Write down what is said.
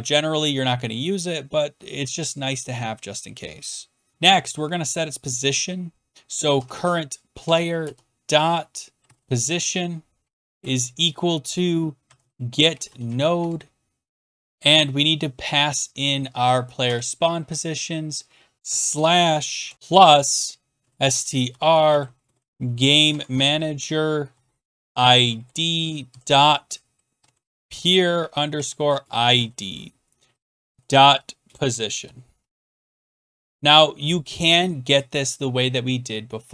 Generally, you're not going to use it, but it's just nice to have just in case. Next, we're going to set its position. So current player dot position is equal to get node. And we need to pass in our player spawn positions / plus str game manager ID dot peer underscore ID dot position. Now you can get this the way that we did before.